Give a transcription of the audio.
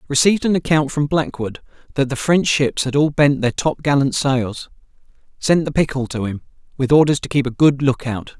received an account from Blackwood that the French ships had all bent their top-gallant sails, sent the Pickle to him, with orders to keep a good lookout.